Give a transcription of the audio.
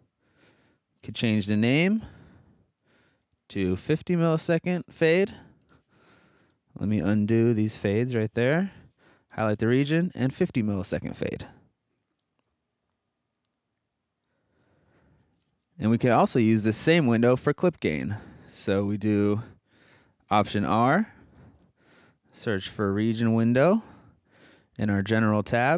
Could change the name to 50 millisecond fade. Let me undo these fades right there. Highlight the region and 50 millisecond fade. And we can also use the same window for clip gain. So we do Option R, search for region window in our general tab.